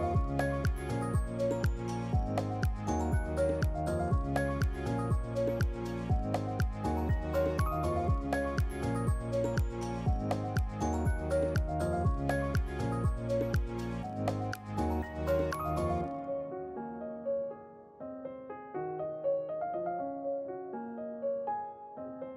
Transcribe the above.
(no speech)